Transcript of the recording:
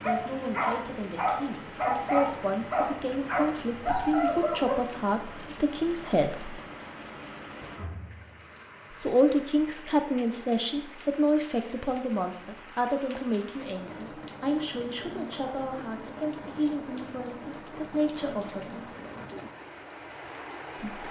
There's no one greater than the king. So at once there began a conflict between Woodchopper's heart and the king's head. So all the king's cutting and slashing had no effect upon the monster, other than to make him angry. I am sure we should not shut our hearts against the healing influences that nature offers us.